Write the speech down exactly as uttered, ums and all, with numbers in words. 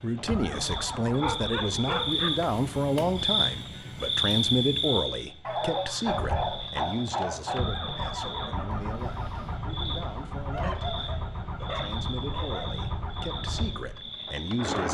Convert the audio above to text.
Rutinius explains that it was not written down for a long time, but transmitted orally, kept secret, and used as a sort of password among the elect. Written down for a long time, but transmitted orally, kept secret, and used as